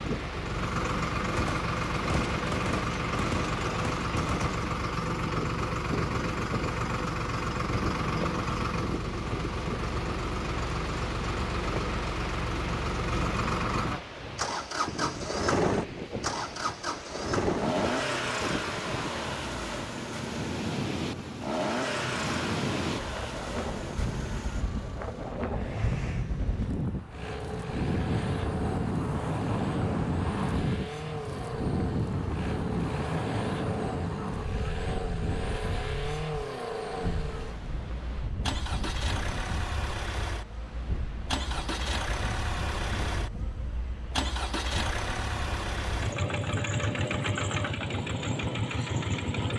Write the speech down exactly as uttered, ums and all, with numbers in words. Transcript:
(no speech)